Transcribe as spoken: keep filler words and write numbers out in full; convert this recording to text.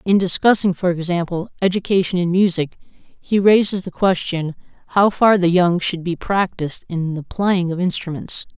In discussing, for example, education in music, he raises the question how far the young should be practiced in the playing of instruments.